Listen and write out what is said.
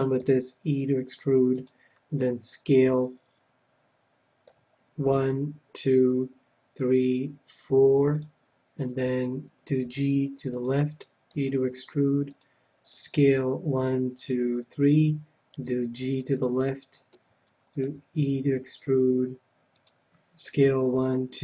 with this E to extrude, and then scale 1, 2, 3, 4, and then do G to the left, E to extrude, scale 1, 2, 3, do G to the left, do E to extrude, scale 1, 2,